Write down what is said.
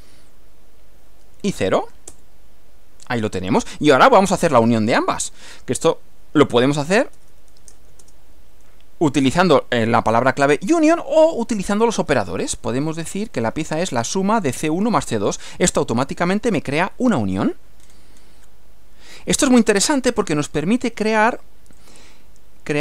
Y 0. Ahí lo tenemos. Y ahora vamos a hacer la unión de ambas. Que esto lo podemos hacer utilizando la palabra clave union o utilizando los operadores. Podemos decir que la pieza es la suma de C1 más C2. Esto automáticamente me crea una unión. Esto es muy interesante porque nos permite crear